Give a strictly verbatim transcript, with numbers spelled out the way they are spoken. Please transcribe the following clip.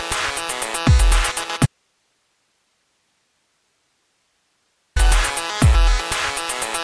(no speech)